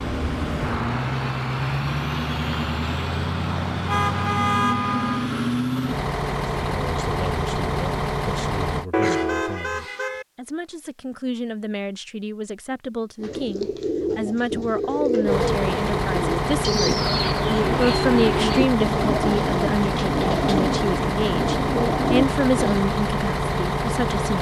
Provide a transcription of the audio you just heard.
As much as the conclusion of the marriage treaty was acceptable to the king, as much were all the military enterprises disagreeable, both from the extreme difficulty of the undertaking in which he was engaged, and from his own incapacity for such a